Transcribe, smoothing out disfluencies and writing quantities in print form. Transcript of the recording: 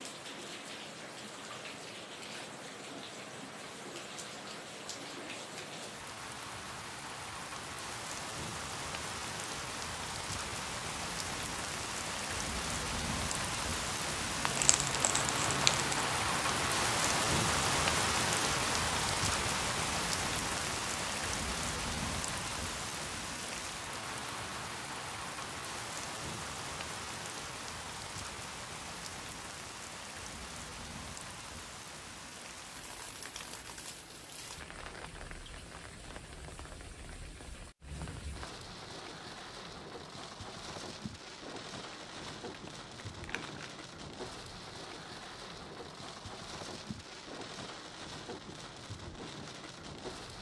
(no speech)